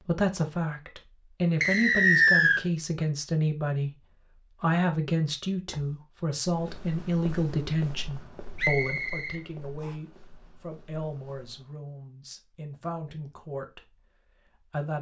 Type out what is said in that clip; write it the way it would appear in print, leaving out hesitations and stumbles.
But that's a fact. And if anybody's got a case against anybody, I have against you two for assault and illegal detention, stolen or taking away from Elmore's rooms in Fountain Court, and that